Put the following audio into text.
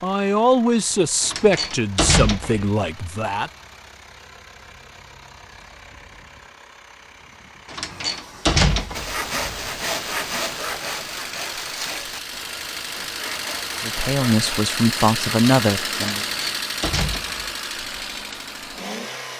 I always suspected something like that. The paleness was from thoughts of another.